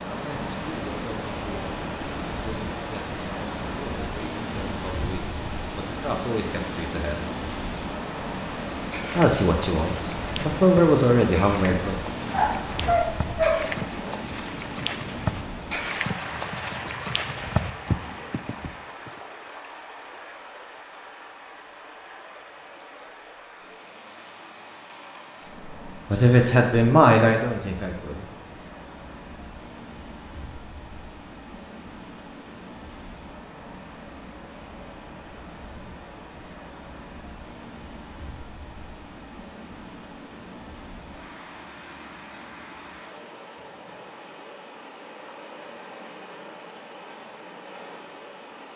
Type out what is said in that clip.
Kraft always comes straight ahead. I'll see what she wants. The Clover was already hungry at first. But if it had been mine, I don't think I could.